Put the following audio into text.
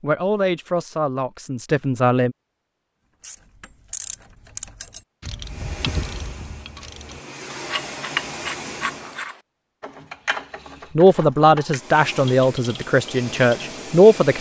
where old age frosts our locks and stiffens our limbs. Nor for the blood it has dashed on the altars of the Christian church, nor for the